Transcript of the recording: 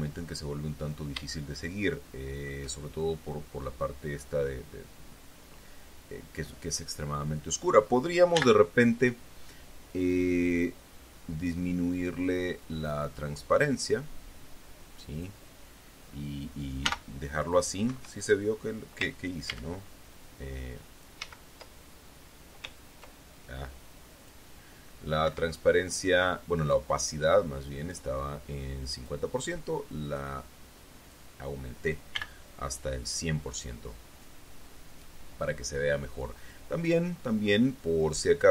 momento en que se vuelve un tanto difícil de seguir, sobre todo por la parte esta que es extremadamente oscura. Podríamos de repente disminuirle la transparencia, ¿sí? Y dejarlo así. Si se vio que hice, ¿no? La transparencia, bueno, la opacidad más bien estaba en 50%, la aumenté hasta el 100% para que se vea mejor. También por si acaso